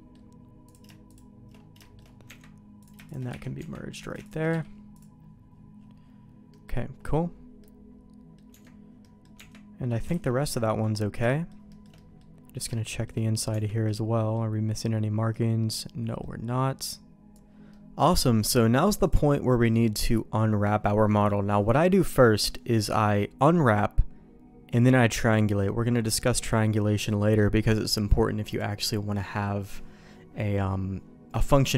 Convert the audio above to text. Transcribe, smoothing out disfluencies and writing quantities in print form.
And that can be merged right there. Okay, cool. And I think the rest of that one's okay. Just gonna check the inside of here as well. Are we missing any markings? No, we're not. Awesome, so now's the point where we need to unwrap our model. Now what I do first is I unwrap and then I triangulate. We're gonna discuss triangulation later because it's important if you actually wanna have a function